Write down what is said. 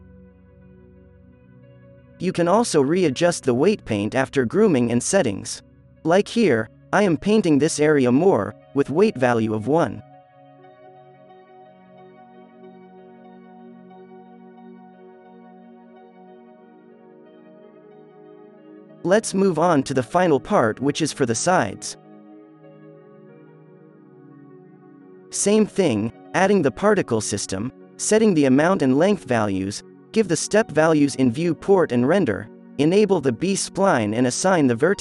You can also readjust the weight paint after grooming and settings. Like here, I am painting this area more, with weight value of 1. Let's move on to the final part, which is for the sides. Same thing, adding the particle system, setting the amount and length values, give the step values in viewport and render, enable the B-spline and assign the vertex